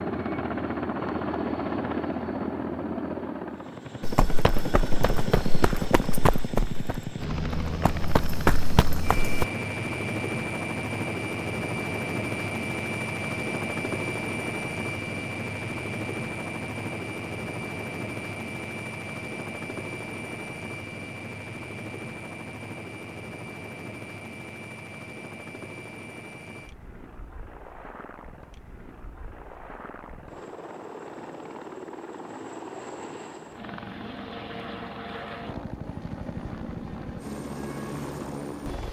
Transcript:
(no speech)